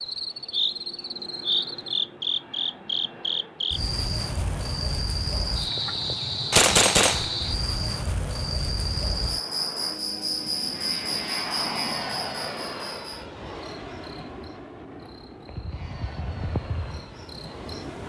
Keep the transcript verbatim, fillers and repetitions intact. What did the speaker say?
(no speech)